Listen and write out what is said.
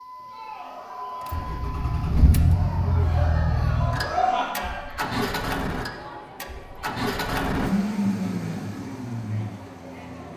(no speech)